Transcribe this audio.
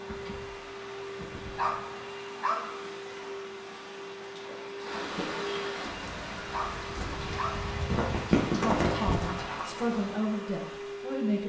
Struggling over death. What do you make